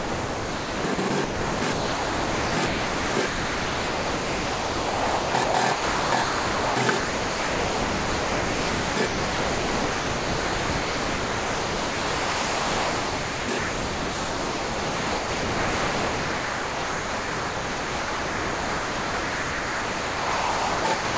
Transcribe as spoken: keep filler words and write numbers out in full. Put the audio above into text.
(no speech)